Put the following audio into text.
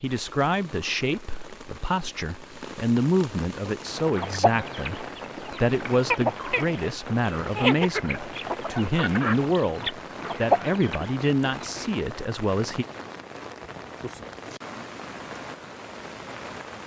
He described the shape, the posture, and the movement of it so exactly that it was the greatest matter of amazement to him in the world that everybody did not see it as well as he.